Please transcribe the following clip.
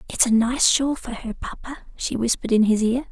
"It's a nice shawl for her, Papa," she whispered in his ear.